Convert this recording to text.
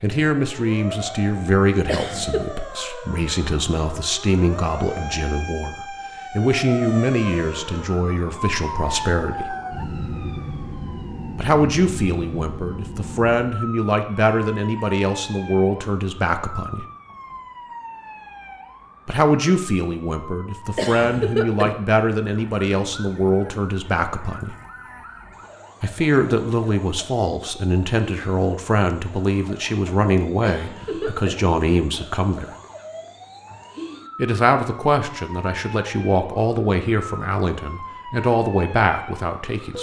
And here Mr. Eames is to your very good health, said Lupex, raising to his mouth a steaming goblet of gin and water, and wishing you many years to enjoy your official prosperity. But how would you feel, he whimpered, if the friend whom you liked better than anybody else in the world turned his back upon you? But how would you feel, he whimpered, if the friend whom you liked better than anybody else in the world turned his back upon you? I feared that Lily was false and intended her old friend to believe that she was running away because John Eames had come there. It is out of the question that I should let you walk all the way here from Allington and all the way back without taking